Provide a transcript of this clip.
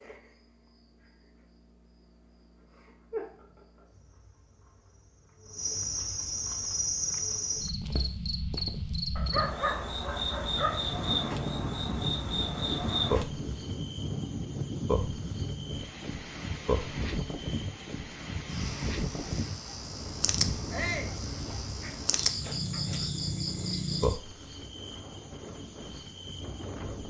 (no speech)